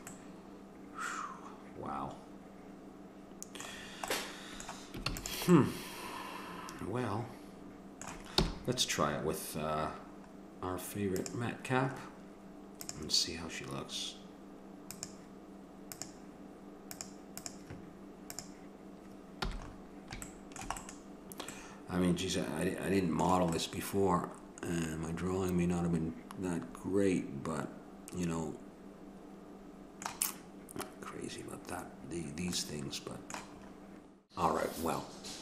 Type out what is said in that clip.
Wow. Well, let's try it with our favorite matte cap and see how she looks. I mean, geez, I didn't model this before, and my drawing may not have been that great, but, you know, crazy about that, these things, but, all right, well,